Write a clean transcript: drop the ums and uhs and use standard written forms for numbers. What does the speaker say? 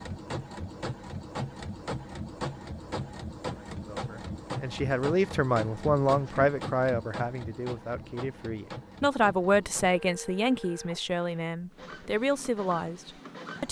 And she had relieved her mind with one long private cry over having to do without Katie for a year. Not that I have a word to say against the Yankees, Miss Shirley, ma'am. They're real civilized.